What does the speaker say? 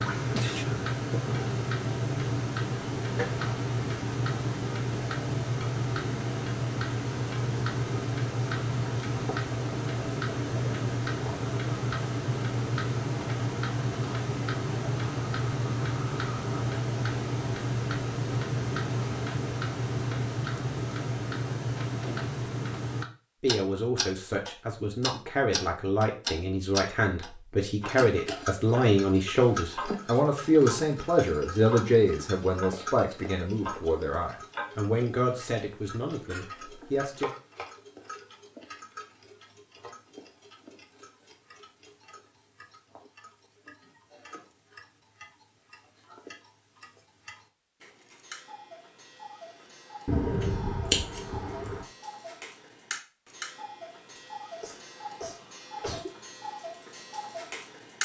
Spear was also such as was not carried like a light thing in his right hand, but he carried it as lying on his shoulders. I want to feel the same pleasure as the other jades had when those spikes began to move toward their eye. And when God said it was none of them, he asked Jade,